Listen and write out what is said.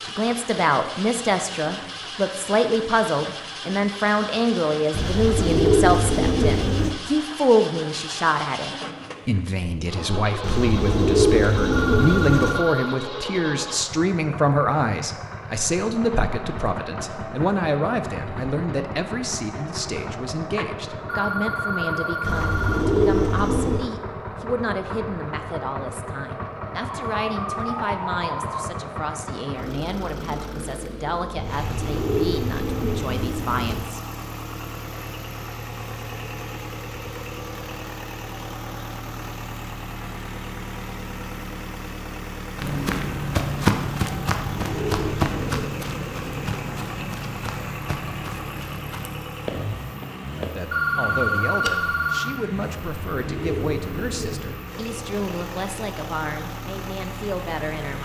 glanced about, missed Estra, looked slightly puzzled, and then frowned angrily as Venusian himself stepped in. "You fooled me," she shot at him. In vain did his wife plead with him to spare her, kneeling before him with tears streaming from her eyes. I sailed in the packet to Providence, and when I arrived there, I learned that every seat in the stage was engaged. God meant for man to become obsolete. He would not have hidden the method all this time. After riding 25 miles through such a frosty air, Nan would have had to possess a delicate appetite indeed not to enjoy these viands. Although the elder, she would much prefer to give way to her sister. East Room looked less like a barn, made Nan feel better in her